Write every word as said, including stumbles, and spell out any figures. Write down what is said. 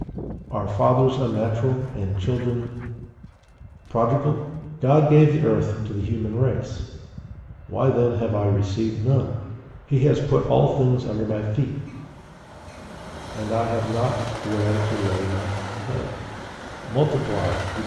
Are fathers unnatural and children prodigal? God gave the earth to the human race. Why then have I received none? He has put all things under my feet, and I have not where to lay my head. Multiply.